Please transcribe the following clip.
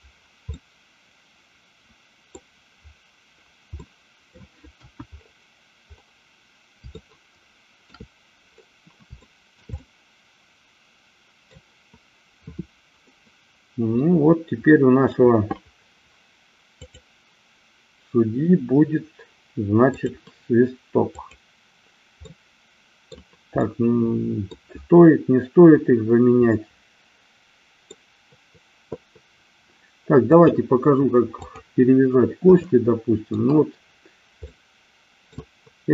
Ну вот теперь у нашего судьи будет, значит, свисток. Так, стоит, не стоит их заменять. Так, давайте покажу, как перевязать кости, допустим. Ну вот